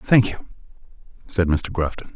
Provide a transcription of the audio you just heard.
"Thank you," said Mr. Grufton.